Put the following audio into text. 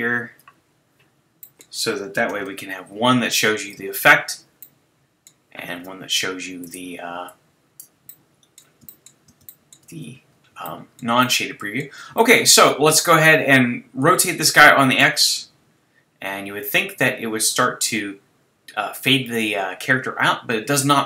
here, so that way we can have one that shows you the effect and one that shows you the non-shaded preview. Okay, so let's go ahead and rotate this guy on the X, and you would think that it would start to fade the character out, but it does not.